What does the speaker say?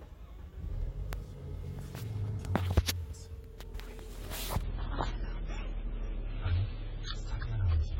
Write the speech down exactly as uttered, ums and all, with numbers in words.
(no speech)